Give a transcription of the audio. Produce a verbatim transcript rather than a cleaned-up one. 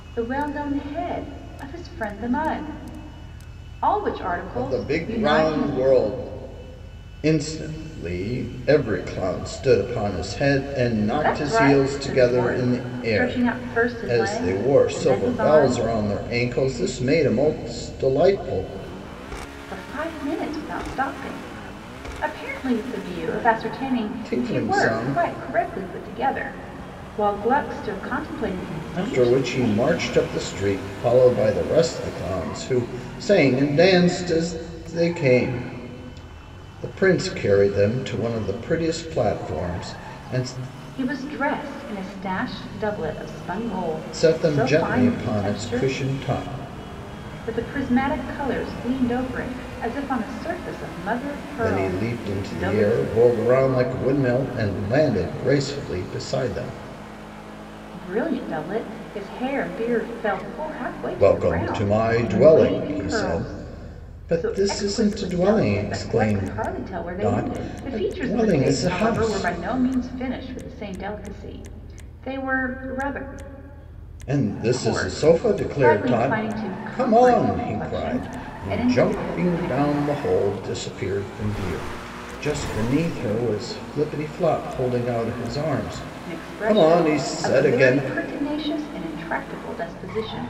the well-known head of his friend the Mud. All which articles... Of the big round world. Instantly, every cloud stood upon his head and knocked That's his right, heels together in the air. As legs, they wore silver bells around their ankles, this made a most delightful. For five minutes without stopping. Apparently with the view of ascertaining if he were quite correctly put together, while Gluck stood contemplating his After which he marched up the street, followed by the rest of the clowns, who sang and danced as they came. The prince carried them to one of the prettiest platforms, and he was dressed in a starched doublet of spun gold, set them so gently upon its cushioned top. But the prismatic colors gleamed over it, as if on a surface of mother of pearl. Then he leaped into the air, rolled around like a windmill, and landed gracefully beside them. Brilliant doublet, his hair and beard fell full halfway to the ground. Welcome to my dwelling, he said. But so this isn't a dwelling, exclaimed Dot. The features of the face, however, were by no means finished with the same delicacy. They were rather... And this is a sofa, declared Dot. Come on, he cried, and jumping down the hole, disappeared from view. Just beneath her was Flippity-Flop, holding out his arms. Come on, he said again. Pertinacious and intractable disposition.